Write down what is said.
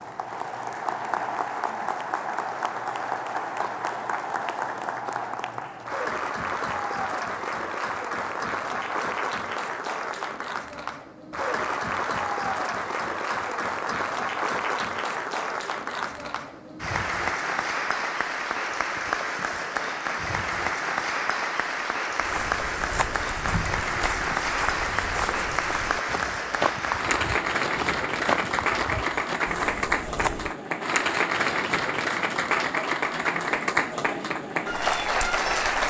(no speech)